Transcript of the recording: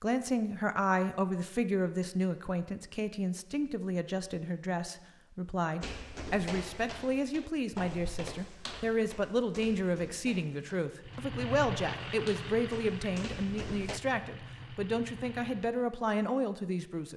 Glancing her eye over the figure of this new acquaintance, Katie instinctively adjusted her dress, replied, "As respectfully as you please, my dear sister. There is but little danger of exceeding the truth." "Perfectly well, Jack. It was bravely obtained and neatly extracted. But don't you think I had better apply an oil to these bruises?"